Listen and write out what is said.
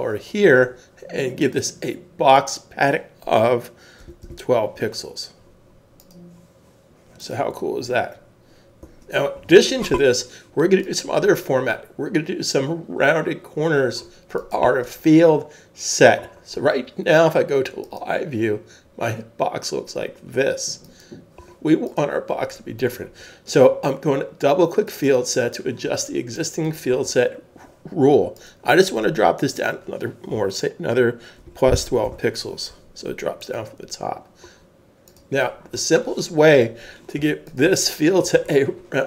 or here and give this a box padding of 12 pixels. So how cool is that? Now, in addition to this, we're going to do some other format. We're going to do some rounded corners for our field set. So right now, if I go to live view, my box looks like this. We want our box to be different. So I'm going to double click field set to adjust the existing field set rule. I just want to drop this down another plus 12 pixels. So it drops down from the top. Now, the simplest way to give this field set a